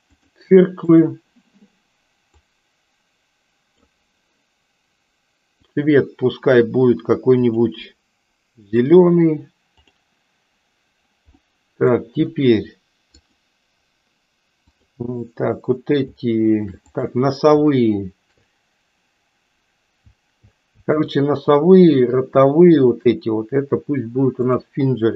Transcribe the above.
церквы. Цвет пускай будет какой-нибудь зеленый. Так, теперь так, вот эти, так, носовые. Короче, носовые, ротовые вот эти вот, это пусть будет у нас Finger